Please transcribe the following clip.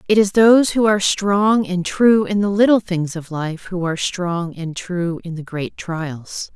It is those who are strong and true in the little things of life who are strong and true in the great trials.